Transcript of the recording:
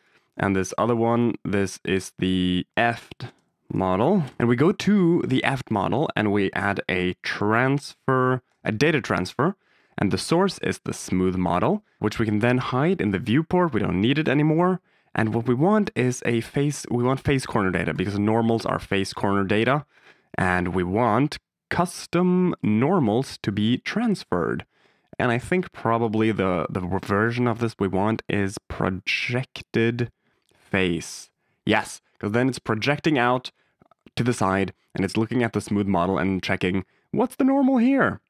And this other one, this is the EFT model. And we go to the EFT model and we add a data transfer. And the source is the smooth model, which we can then hide in the viewport. We don't need it anymore. And what we want is we want face corner data because normals are face corner data. And we want custom normals to be transferred. And I think probably the version of this we want is projected face. Yes, because then it's projecting out to the side and it's looking at the smooth model and checking what's the normal here.